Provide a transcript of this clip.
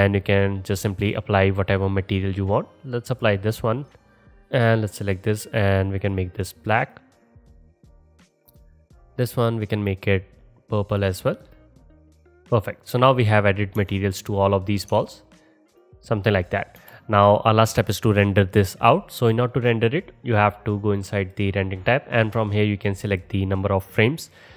and you can just simply apply whatever material you want. Let's apply this one, and let's select this, and we can make this black. This one we can make it purple as well. Perfect. So now we have added materials to all of these balls, something like that. Now our last step is to render this out. So in order to render it, you have to go inside the rendering tab, and from here you can select the number of frames.